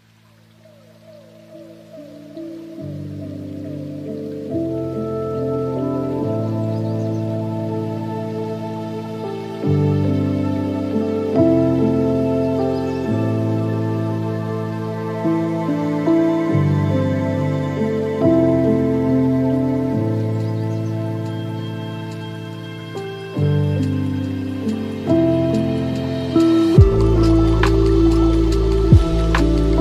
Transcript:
(no speech)